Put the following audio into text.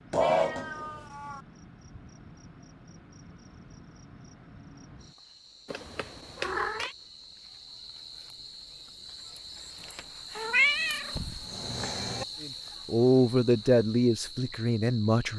Over the dead leaves flickering and muttering.